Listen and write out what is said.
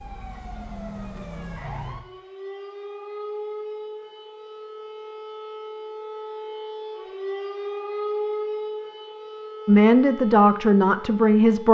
Commanded the doctor not to bring his